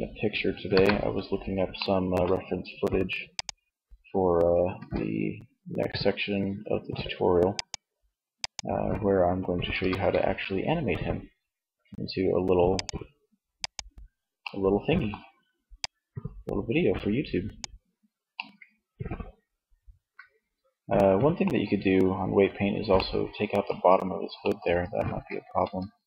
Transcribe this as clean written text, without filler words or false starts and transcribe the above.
a picture today. I was looking up some reference footage for the next section of the tutorial where I'm going to show you how to actually animate him into a little thingy, a little video for YouTube. One thing that you could do on Weight Paint is also take out the bottom of his hood there. That might be a problem.